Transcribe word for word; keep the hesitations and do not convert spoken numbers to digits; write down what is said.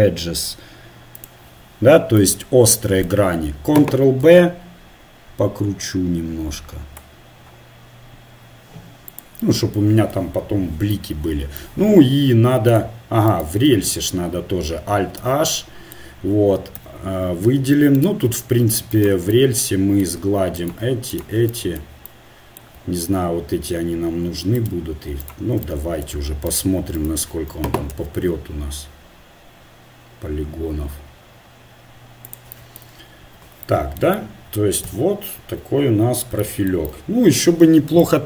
edges, да, то есть острые грани. контрол-бэ, покручу немножко. Ну, чтобы у меня там потом блики были. Ну и надо, ага, в рельсе ж надо тоже Alt-H. Вот, выделим. Ну, тут, в принципе, в рельсе мы сгладим эти, эти. Не знаю, вот эти они нам нужны будут. И, ну, давайте уже посмотрим, насколько он там попрет у нас полигонов. Так, да? То есть вот такой у нас профилек. Ну, еще бы неплохо